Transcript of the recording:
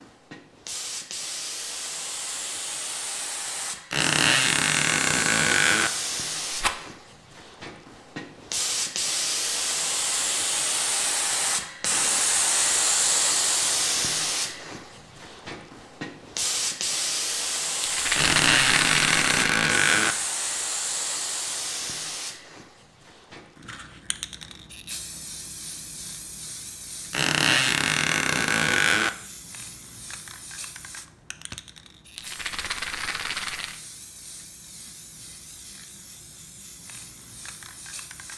(no speech)